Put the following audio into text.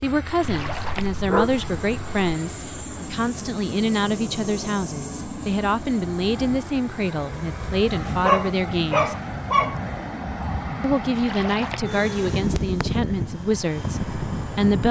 They were cousins, and as their mothers were great friends, and constantly in and out of each other's houses, they had often been laid in the same cradle, and had played and fought over their games. "I will give you the knife to guard you against the enchantments of wizards, and the bell